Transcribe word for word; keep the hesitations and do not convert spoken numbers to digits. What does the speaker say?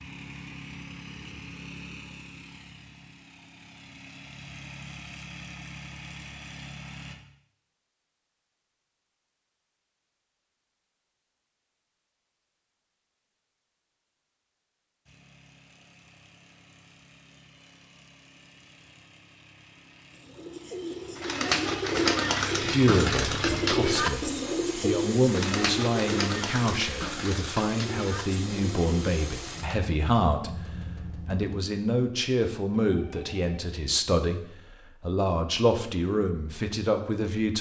Durable, costly. A young woman was lying in a cowshed with a fine, healthy newborn baby, a heavy heart, and it was in no cheerful mood that he entered his study, a large, lofty room fitted up with a view